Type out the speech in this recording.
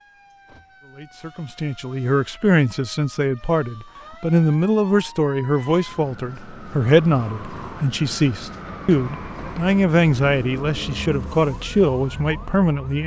Relates circumstantially her experiences since they had parted, but in the middle of her story her voice faltered, her head nodded, and she ceased. Dying of anxiety lest she should have caught a chill which might permanently